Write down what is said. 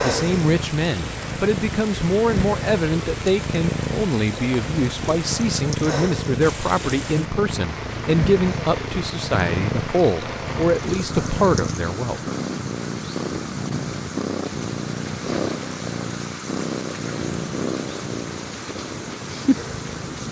the same rich men, but it becomes more and more evident that they can only be of use by ceasing to administer their property in person, and giving up to society the whole, or at least a part of their wealth.